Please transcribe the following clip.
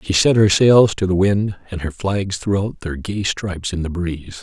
He set her sails to the wind and her flags threw out their gay stripes in the breeze.